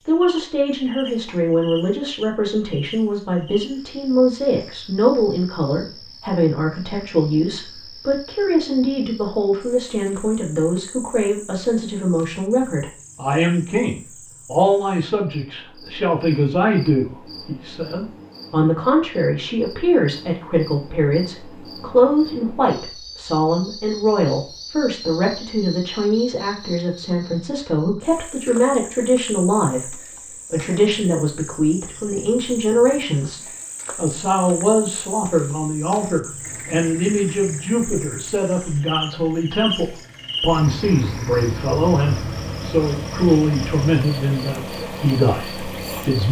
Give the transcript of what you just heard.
There was a stage in her history when religious representation was by Byzantine mosaics, noble in color, having an architectural use, but curious indeed to behold from the standpoint of those who crave a sensitive emotional record. "I am king. All my subjects shall think as I do," he said. On the contrary, she appears at critical periods clothed in white, solemn and royal. First, the rectitude of the Chinese actors of San Francisco who kept the dramatic tradition alive, a tradition that was bequeathed from the ancient generations. A sow was slaughtered on the altar, and an image of Jupiter set up in God's holy temple. Upon seized the brave fellow, and so cruelly tormented him that he died. His